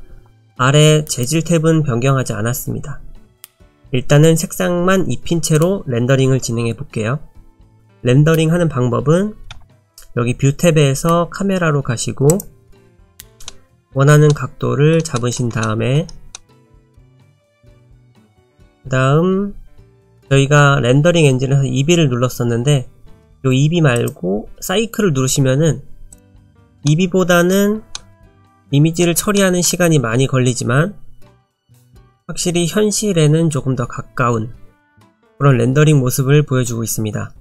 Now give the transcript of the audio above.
아래 재질 탭은 변경하지 않았습니다. 일단은 색상만 입힌 채로 렌더링을 진행해 볼게요. 렌더링 하는 방법은 여기 뷰 탭에서 카메라로 가시고 원하는 각도를 잡으신 다음에 그 다음 저희가 렌더링 엔진에서 2B를 눌렀었는데 요 2B 말고 사이클을 누르시면은 2B보다는 이미지를 처리하는 시간이 많이 걸리지만 확실히 현실에는 조금 더 가까운 그런 렌더링 모습을 보여주고 있습니다.